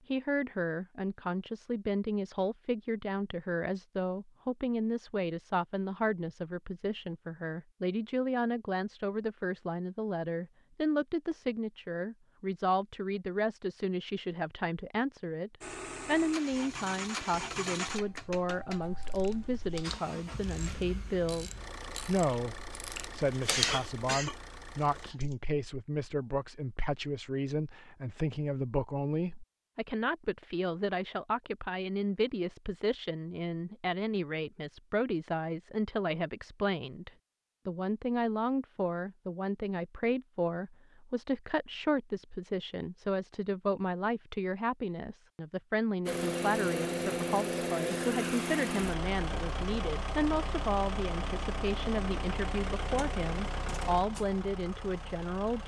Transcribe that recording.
He heard her, unconsciously bending his whole figure down to her as though hoping in this way to soften the hardness of her position for her. Lady Juliana glanced over the first line of the letter, then looked at the signature, resolved to read the rest as soon as she should have time to answer it, and in the meantime tossed it into a drawer amongst old visiting cards and unpaid bills. "No," said Mr. Casaubon, not keeping pace with Mr. Brooke's impetuous reason, and thinking of the book only. "I cannot but feel that I shall occupy an invidious position in, at any rate, Miss Brodie's eyes, until I have explained. The one thing I longed for, the one thing I prayed for, was to cut short this position, so as to devote my life to your happiness." Of the friendliness and flattery of Sir Halsford, who had considered him a man that was needed, and most of all the anticipation of the interview before him, all blended into a general